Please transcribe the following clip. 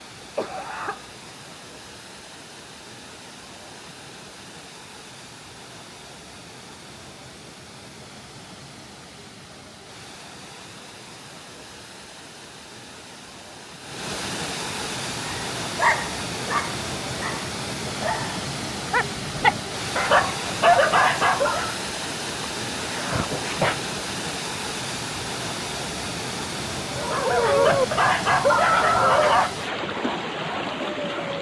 (no speech)